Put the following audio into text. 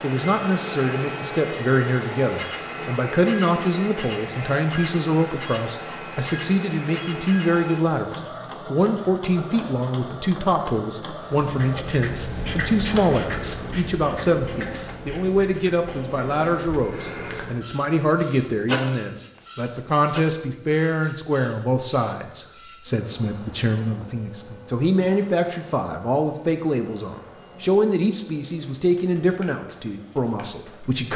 It was not necessary to make the steps very near together, and by cutting notches in the poles and tying pieces of rope across, I succeeded in making 2 very good ladders, one 14 feet long with the 2 top poles, one from each tent, and 2 small ladders, each about 7 feet. The only way to get up is by ladders or ropes, and it's mighty hard to get there even then. Let the contest be fair and square on both sides, said Smith, the chairman of the Phoenix Club. So he manufactured 5, all with fake labels on, showing that each species was taken in different altitude for a mussel, which